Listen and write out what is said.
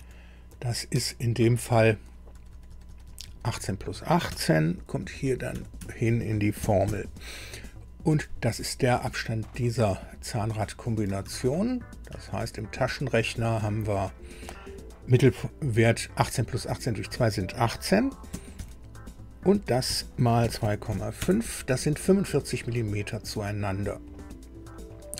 Das ist in dem Fall 18 plus 18, kommt hier dann hin in die Formel. Und das ist der Abstand dieser Zahnradkombination. Das heißt, im Taschenrechner haben wir Mittelwert 18 plus 18 durch 2 sind 18. Und das mal 2,5, das sind 45 mm zueinander.